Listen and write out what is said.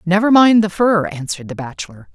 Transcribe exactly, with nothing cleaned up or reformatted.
"Never mind the fur," answered the bachelor.